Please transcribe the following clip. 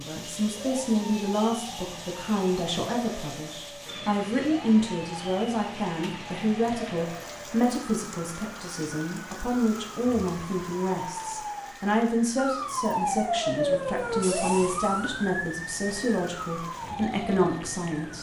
Since this may be the last book of the kind I shall ever publish, I have written into it as well as I can the heretical, metaphysical scepticism upon which all my thinking rests, and I have inserted certain sections reflecting upon the established methods of sociological and economic science.